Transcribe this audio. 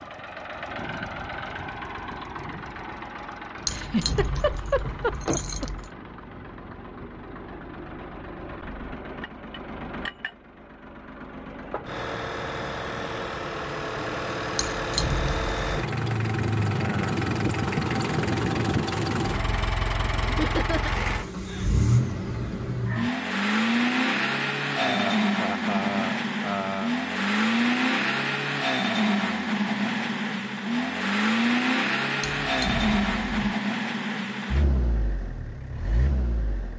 (no speech)